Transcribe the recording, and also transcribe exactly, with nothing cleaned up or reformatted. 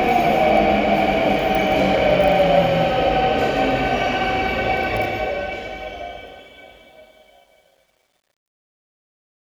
(no speech)